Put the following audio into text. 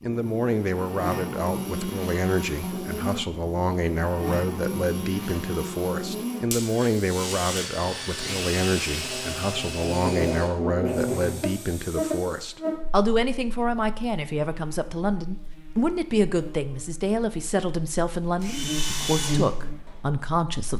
In the morning they were routed out with early energy and hustled along a narrow road that led deep into the forest. In the morning they were routed out with early energy and hustled along a narrow road that led deep into the forest. I'll do anything for him I can if he ever comes up to London. Wouldn't it be a good thing, Mrs. Dale, if he settled himself in London? The court took, unconscious of